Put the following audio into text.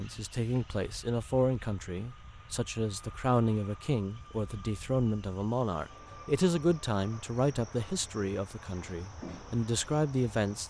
is taking place in a foreign country, such as the crowning of a king or the dethronement of a monarch, it is a good time to write up the history of the country and describe the events